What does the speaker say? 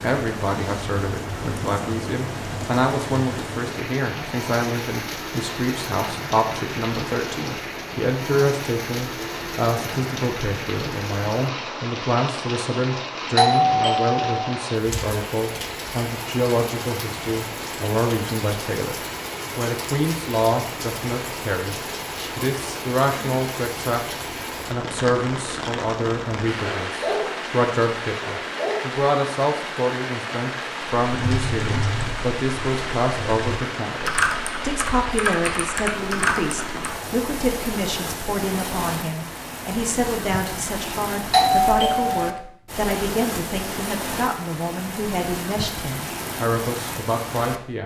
Everybody has heard of it with magnesium, and I was one of the first to hear, since I live in Miss Greaves' house, opposite number 13. The editor has taken a statistical paper of my own on the plants for the southern drain in a well-written series article on the geological history of our region by Taylor. Where the Queen's Law does not carry, it is irrational to accept an observance of other than reproduce. Rudyard Kipling. He brought a self-supporting instrument from New Zealand, but this was passed over to Canada. Dick's popularity steadily increased. Lucrative commissions poured in upon him, and he settled down to such hard, methodical work that I began to think he had forgotten the woman who had enmeshed him. Erebus, about 5 p.m.